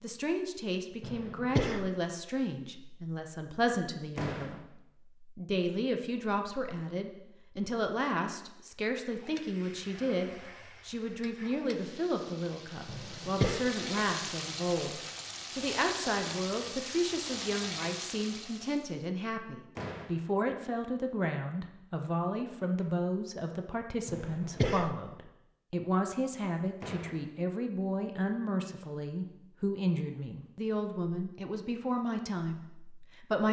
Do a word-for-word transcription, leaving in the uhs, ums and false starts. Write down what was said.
The strange taste became gradually less strange and less unpleasant to the young girl. Daily a few drops were added, until at last, scarcely thinking what she did, she would drink nearly the fill of the little cup, while the servant laughed as of old. To the outside world, Patricius's young wife seemed contented and happy. Before it fell to the ground, a volley from the bows of the participants followed. It was his habit to treat every boy unmercifully who injured me. The old woman, it was before my time. But my